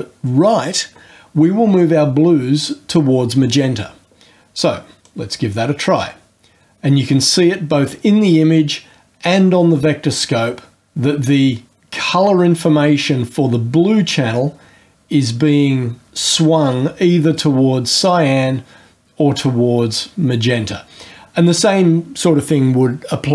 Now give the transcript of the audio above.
right, we will move our blues towards magenta. So let's give that a try. And you can see it both in the image and on the vector scope that the color information for the blue channel is being swung either towards cyan or towards magenta. And the same sort of thing would apply